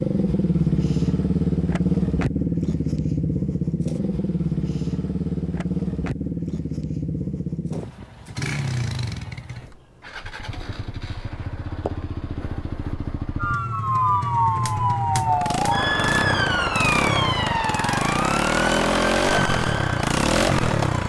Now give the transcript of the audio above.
(no speech)